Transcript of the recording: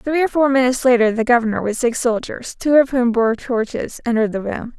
3 or 4 minutes later, the governor with 6 soldiers, 2 of whom bore torches, entered the room.